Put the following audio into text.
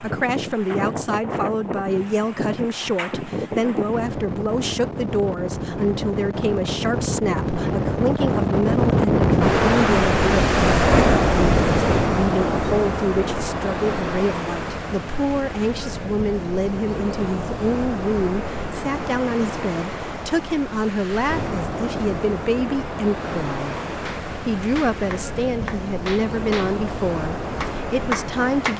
A crash from the outside followed by a yell cut him short. Then blow after blow shook the doors until there came a sharp snap, a clinking of metal and a grinding of wood, leaving a hole through which struggled a ray of light. The poor, anxious woman led him into his own room, sat down on his bed, took him on her lap as if he had been a baby, and cried. He drew up at a stand he had never been on before. It was time to